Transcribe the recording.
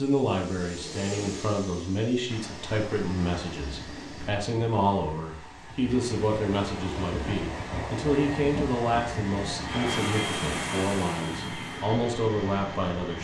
In the library, standing in front of those many sheets of typewritten messages, passing them all over, heedless of what their messages might be, until he came to the last and most insignificant 4 lines, almost overlapped by another